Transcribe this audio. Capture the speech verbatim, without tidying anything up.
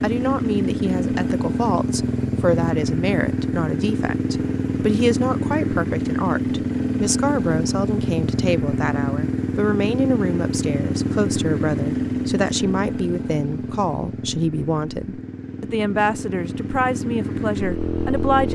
I do not mean that he has ethical faults, for that is a merit, not a defect, but he is not quite perfect in art. Miss Scarborough seldom came to table at that hour, but remained in a room upstairs, close to her brother, so that she might be within call should he be wanted. But the ambassadors deprived me of a pleasure, and obliged